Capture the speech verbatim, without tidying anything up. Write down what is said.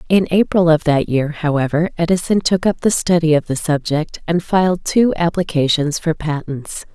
In April of that year, however, Edison took up the study of the subject and filed two applications for patents.